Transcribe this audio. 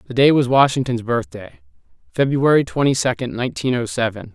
The day was Washington's birthday, February 22, 1907.